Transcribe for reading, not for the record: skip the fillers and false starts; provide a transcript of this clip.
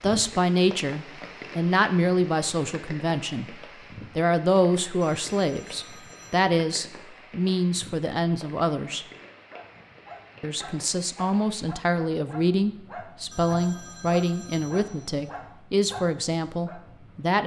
thus by nature, and not merely by social convention. There are those who are slaves, that is, means for the ends of others. Theirs consists almost entirely of reading, spelling, writing, and arithmetic is, for example, that